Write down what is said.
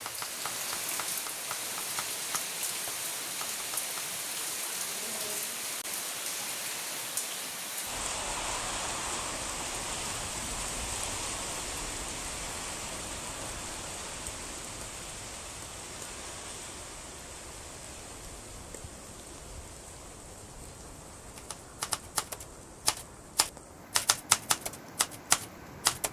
(no speech)